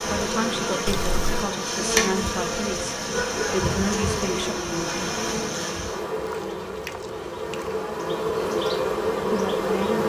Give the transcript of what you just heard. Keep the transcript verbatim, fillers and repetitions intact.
By the time she got bigger, the cottage was surrounded by police. It was no use being shopping with them.